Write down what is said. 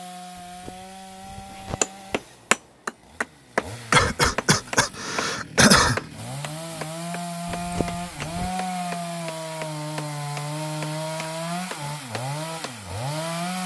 (no speech)